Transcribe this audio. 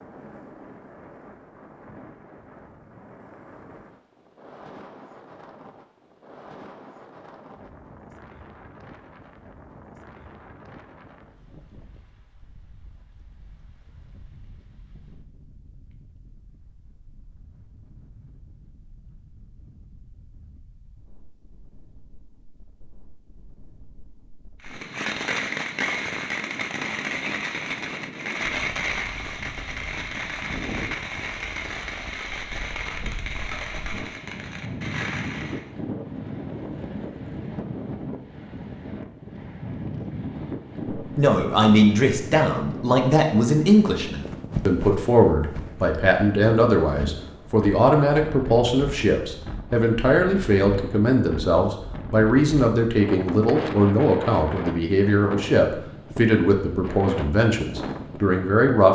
No, I mean drift down, like that was an Englishman. Been put forward, by patent and otherwise, for the automatic propulsion of ships, have entirely failed to commend themselves by reason of their taking little or no account of the behavior of a ship fitted with the proposed inventions during very rough